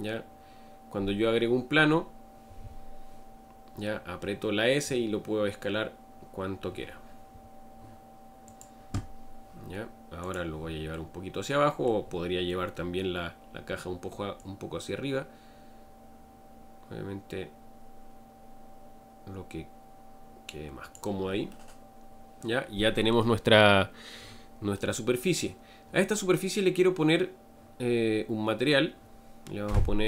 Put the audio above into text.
¿ya? Cuando yo agrego un plano, ya aprieto la S y lo puedo escalar cuanto quiera. ¿Ya? Ahora lo voy a llevar un poquito hacia abajo, o podría llevar también la caja un poco hacia arriba. Obviamente lo que quede más cómodo ahí. Ya tenemos nuestra superficie. A esta superficie le quiero poner un material. Le vamos a poner